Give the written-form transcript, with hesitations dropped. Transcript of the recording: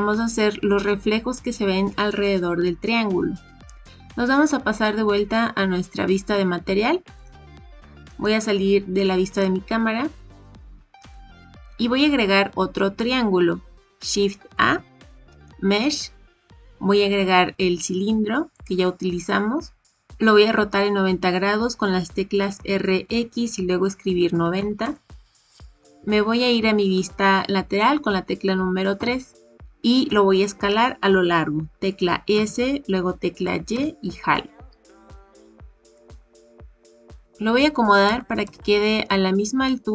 Vamos a hacer los reflejos que se ven alrededor del triángulo. Nos vamos a pasar de vuelta a nuestra vista de material. Voy a salir de la vista de mi cámara y voy a agregar otro triángulo. Shift A, Mesh, voy a agregar el cilindro que ya utilizamos. Lo voy a rotar en 90 grados con las teclas RX y luego escribir 90. Me voy a ir a mi vista lateral con la tecla número 3. Y lo voy a escalar a lo largo, tecla S, luego tecla Y y jalo. Lo voy a acomodar para que quede a la misma altura